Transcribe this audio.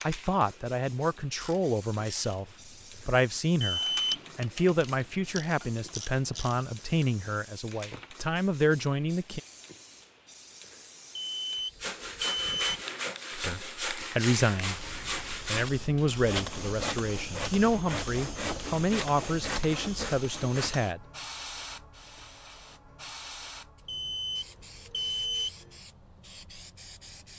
I thought that I had more control over myself, but I have seen her, and feel that my future happiness depends upon obtaining her as a wife. At the time of their joining the king had resigned, and everything was ready for the restoration. You know, Humphrey, how many offers Patience Heatherstone has had.